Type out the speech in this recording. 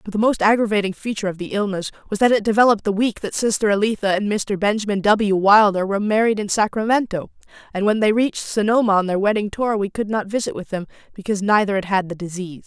But the most aggravating feature of the illness was that it developed the week that Sister Aletha and Mr. Benjamin W. Wilder were married in Sacramento, and when they reached Sonoma on their wedding tour, we could not visit with them because neither had the disease.